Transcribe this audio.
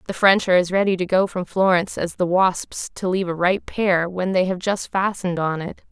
The French are as ready to go from Florence as the wasps to leave a ripe pear when they have just fastened on it.